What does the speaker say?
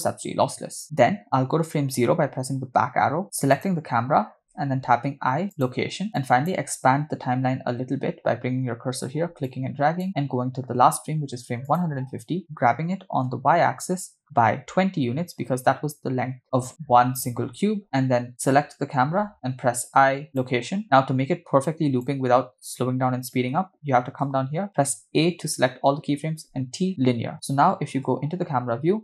subsidy lossless. Then I'll go to frame 0 by pressing the back arrow, selecting the camera, and then tapping I, location, and finally expand the timeline a little bit by bringing your cursor here, clicking and dragging, and going to the last frame, which is frame 150, grabbing it on the y-axis by 20 units because that was the length of one single cube, and then select the camera and press I, location. Now to make it perfectly looping without slowing down and speeding up, you have to come down here, press A to select all the keyframes, and T, linear. So now if you go into the camera view,